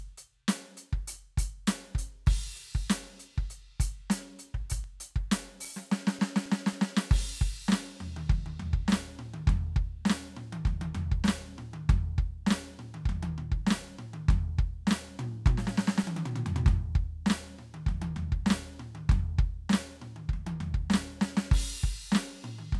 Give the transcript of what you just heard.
(no speech)